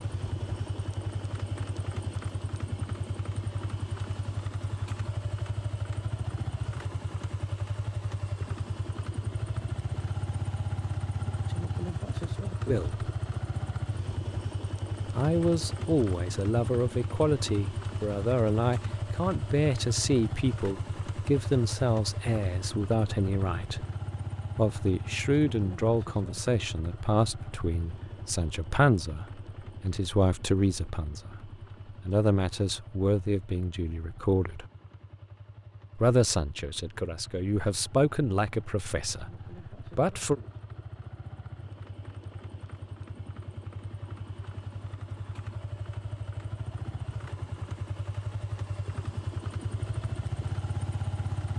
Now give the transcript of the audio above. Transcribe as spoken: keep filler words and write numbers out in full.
Will. I was always a lover of equality, brother, and I can't bear to see people give themselves airs without any right. Of the shrewd and droll conversation that passed between Sancho Panza and his wife Teresa Panza, and other matters worthy of being duly recorded. Brother Sancho, said Carrasco, you have spoken like a professor, but for